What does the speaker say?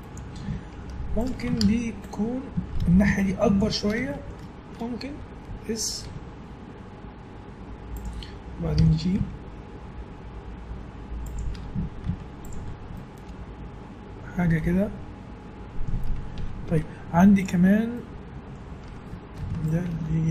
ممكن دي تكون الناحية دي أكبر شوية، ممكن اس وبعدين جي حاجة كده. طيب عندي كمان ده اللي